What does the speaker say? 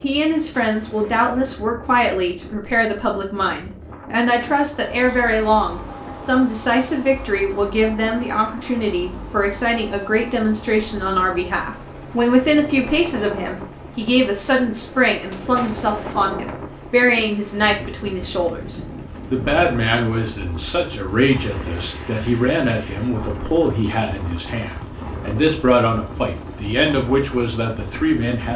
He and his friends will doubtless work quietly to prepare the public mind, and I trust that ere very long, some decisive victory will give them the opportunity for exciting a great demonstration on our behalf." When within a few paces of him, he gave a sudden spring and flung himself upon him, burying his knife between his shoulders. The bad man was in such a rage at this that he ran at him with a pole he had in his hand, and this brought on a fight, the end of which was that the three men had